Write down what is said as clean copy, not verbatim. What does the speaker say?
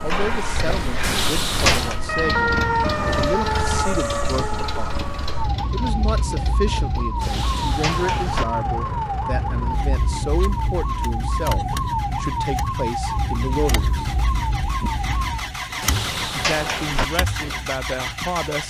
Although the settlement did somewhat sagging, the little conceit of the growth of the farm, it was not sufficiently advanced to render it desirable that an event so important to himself should take place in the wilderness. He has been rescued by their fathers